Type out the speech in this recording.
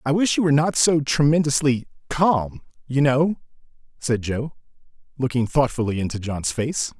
I wish you were not so tremendously calm, you know, said Joe, looking thoughtfully into John's face.